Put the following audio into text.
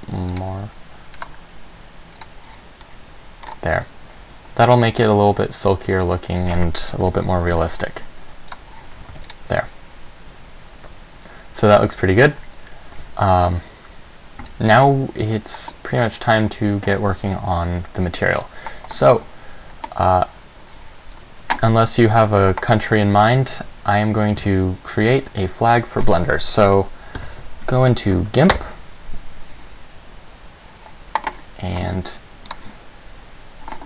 more. There. That'll make it a little bit silkier looking and a little bit more realistic. There. So that looks pretty good. Now it's pretty much time to get working on the material. So, unless you have a country in mind, I am going to create a flag for Blender. So, go into GIMP, and